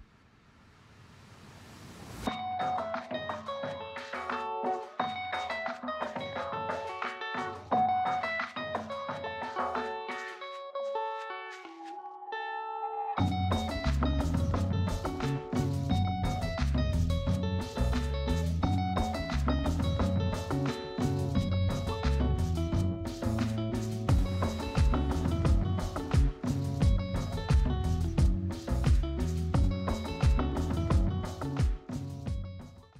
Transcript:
(no speech)